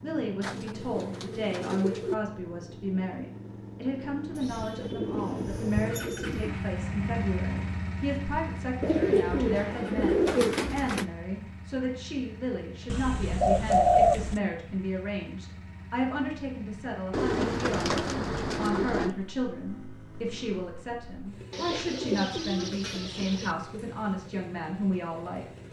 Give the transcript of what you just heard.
Lily was to be told the day on which Crosby was to be married. It had come to the knowledge of them all that the marriage was to take place in February. He is private secretary now to their head men, and Mary, so that she, Lily, should not be empty-handed if this marriage can be arranged. I have undertaken to settle £100 on her and her children, if she will accept him. Why should she not spend a week in the same house with an honest young man whom we all like?